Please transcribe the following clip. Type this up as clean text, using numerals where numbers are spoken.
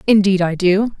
Indeed I do.